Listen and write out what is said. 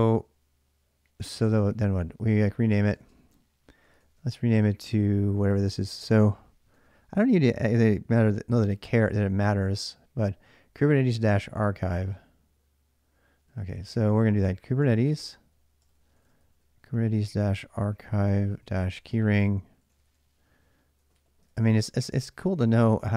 then what? We like rename it. Let's rename it to whatever this is. So I don't need to know that it matters, but Kubernetes-archive. Okay, so we're gonna do that. Kubernetes-archive-keyring. I mean, it's cool to know